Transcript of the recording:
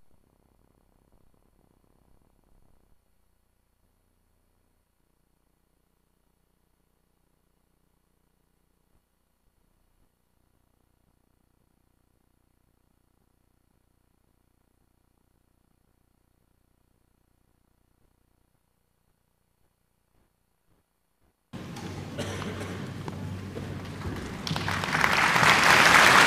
(no speech)